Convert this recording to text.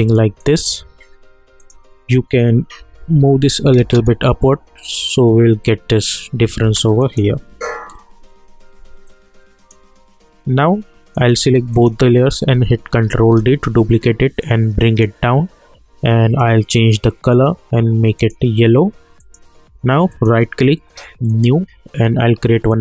like this. You can move this a little bit upward, so we'll get this difference over here. Now I'll select both the layers and hit Ctrl D to duplicate it and bring it down, and I'll change the color and make it yellow. Now right click, new, and I'll create one